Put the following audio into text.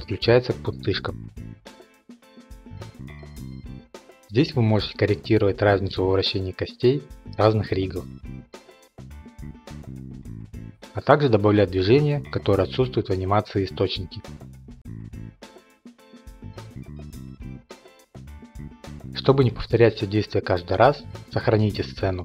подключается к пустышкам. Здесь вы можете корректировать разницу во вращении костей разных ригов, а также добавлять движения, которые отсутствуют в анимации источники. Чтобы не повторять все действия каждый раз, сохраните сцену.